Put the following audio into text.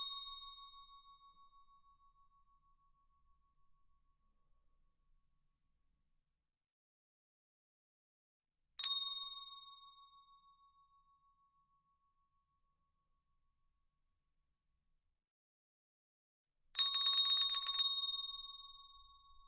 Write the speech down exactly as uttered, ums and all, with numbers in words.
(no speech)